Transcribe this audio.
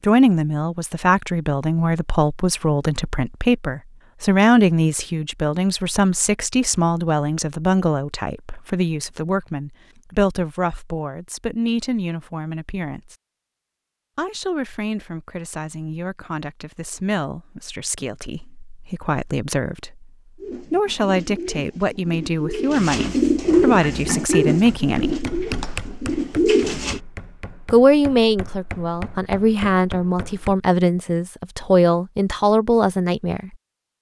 Joining the mill was the factory building where the pulp was rolled into print paper. Surrounding these huge buildings were some 60 small dwellings of the bungalow type for the use of the workmen, built of rough boards, but neat and uniform in appearance. "I shall refrain from criticizing your conduct of this mill, Mr. Skeelty," he quietly observed. "Nor shall I dictate what you may do with your money, provided you succeed in making any. Go where you may in Clerkenwell, on every hand are multiform evidences of toil, intolerable as a nightmare.